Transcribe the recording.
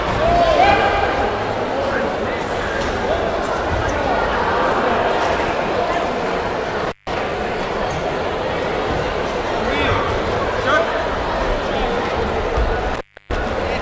(no speech)